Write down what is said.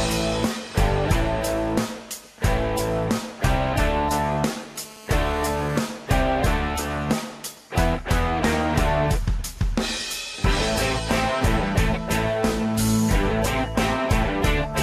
(no speech)